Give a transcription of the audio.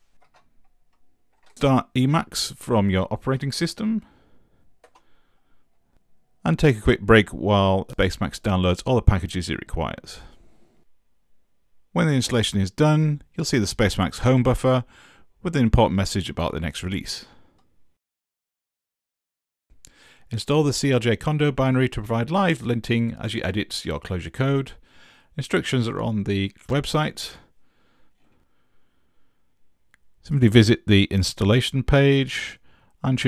Start Emacs from your operating system. And take a quick break while Basemax downloads all the packages it requires. When the installation is done, you'll see the Spacemacs home buffer with an important message about the next release. Install the CLJ Condo binary to provide live linting as you edit your Clojure code. Instructions are on the website. Simply visit the installation page and choose